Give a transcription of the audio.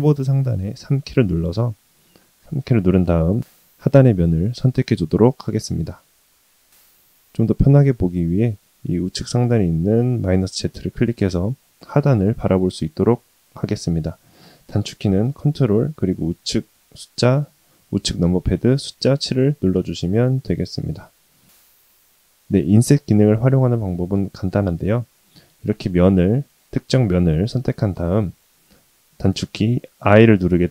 키보드 상단에 3키를 눌러서 3키를 누른 다음 하단의 면을 선택해 주도록 하겠습니다. 좀 더 편하게 보기 위해 이 우측 상단에 있는 -Z를 클릭해서 하단을 바라볼 수 있도록 하겠습니다. 단축키는 컨트롤 그리고 우측 숫자, 우측 넘버패드 숫자 7을 눌러주시면 되겠습니다. 네, 인셋 기능을 활용하는 방법은 간단한데요. 이렇게 특정 면을 선택한 다음 단축키 I를 누르게